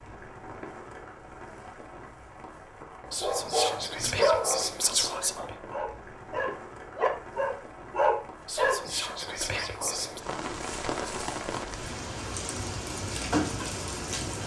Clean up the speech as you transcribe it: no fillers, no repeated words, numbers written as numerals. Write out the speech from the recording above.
(no speech)